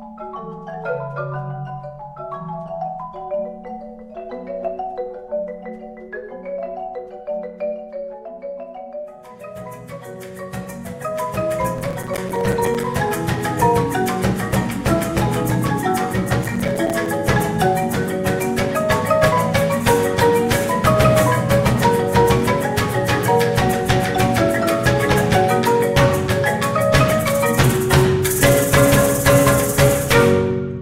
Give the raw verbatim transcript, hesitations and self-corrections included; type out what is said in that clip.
(no speech)